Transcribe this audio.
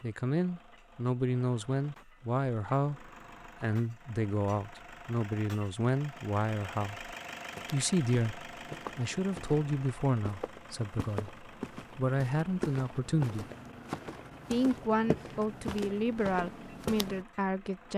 They come in, nobody knows when, why or how, and they go out. Nobody knows when, why or how. You see, dear, I should have told you before now, said Pagani, but I hadn't an opportunity. Think one ought to be liberal, Mildred argued